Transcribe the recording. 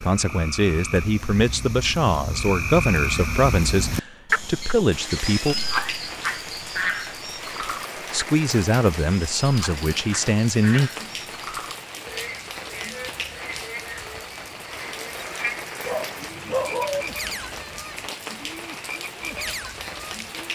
Consequence is that he permits the bashars, or governors of provinces, to pillage the people, squeezes out of them the sums of which he stands in need.